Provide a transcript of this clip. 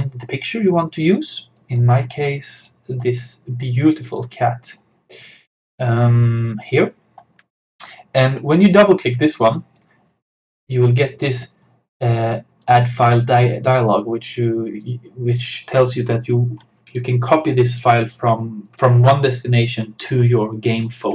the picture you want to use. In my case, this beautiful cat here. And when you double click this one, you will get this add file dialog, which tells you that you can copy this file from one destination to your game folder.